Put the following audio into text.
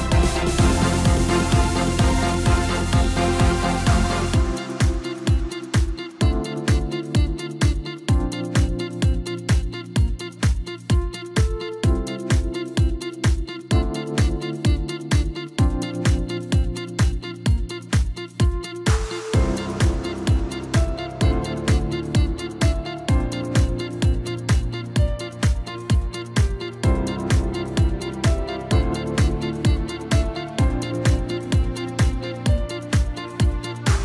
(no speech)